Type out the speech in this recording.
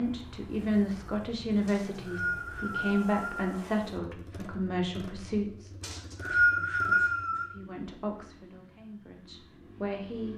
To even the Scottish universities, he came back unsettled for commercial pursuits. He went to Oxford or Cambridge, where he